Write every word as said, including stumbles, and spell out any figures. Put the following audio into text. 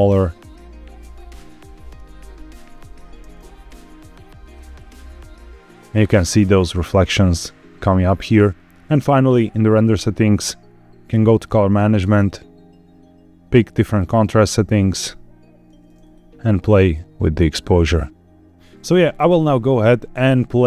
smaller. And you can see those reflections coming up here. And finally, in the render settings, you can go to color management, pick different contrast settings, and play with the exposure. So yeah, I will now go ahead and play